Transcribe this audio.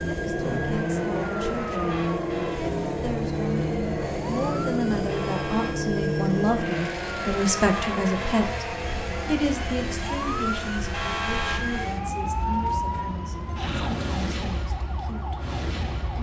I just told kids or children if there's going to be more than another that ought to make one love her and respect her as a pet, it is the extreme patience with which she evinces under sufferings, sometimes the most acute.